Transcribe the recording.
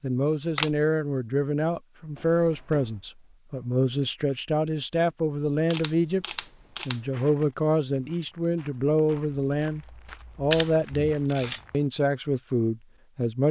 Then Moses and Aaron were driven out from Pharaoh's presence. But Moses stretched out his staff over the land of Egypt, and Jehovah caused an east wind to blow over the land all that day and night, grain sacks with food, as much